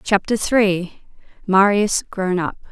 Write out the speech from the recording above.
Chapter 3. Marius grown up.